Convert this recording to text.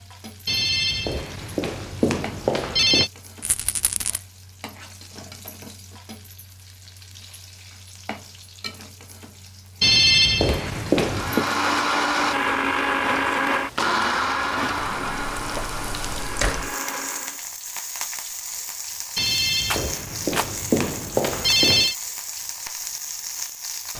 (no speech)